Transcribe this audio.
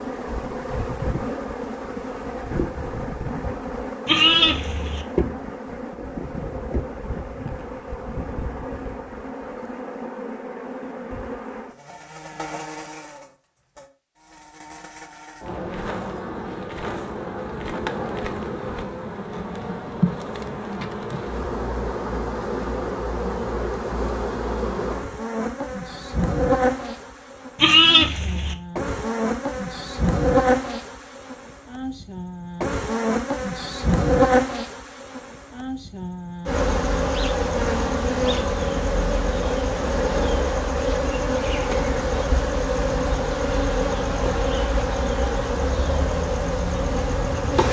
(no speech)